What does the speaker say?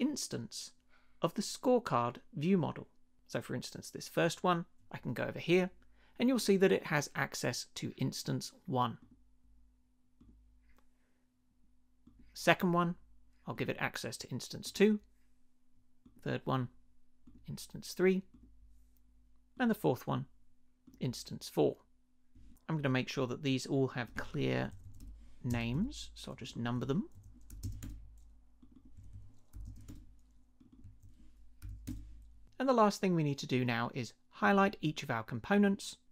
instance of the scorecard view model. So for instance, this first one, I can go over here and you'll see that it has access to instance 1. Second one, I'll give it access to instance 2. Third one, instance 3. And the fourth one, instance 4. I'm going to make sure that these all have clear names, so I'll just number them. And the last thing we need to do now is highlight each of our components